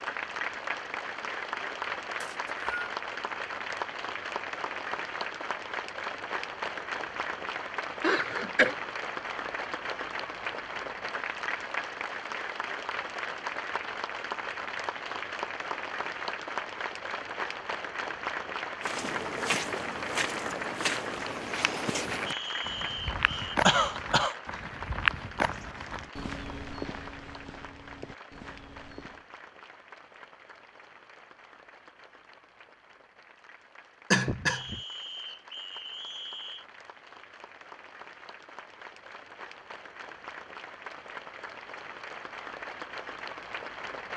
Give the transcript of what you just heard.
(no speech)